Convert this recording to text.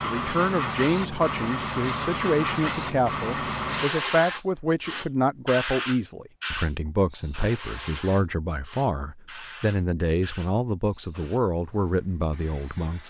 The return of James Hutchings to his situation at the Castle was a fact with which it could not grapple easily. Printing books and papers is larger by far than in the days when all the books of the world were written by the old monks.